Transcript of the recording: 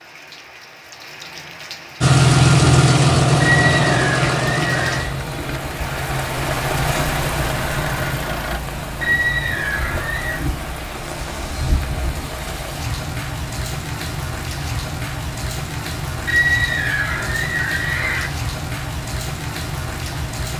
(no speech)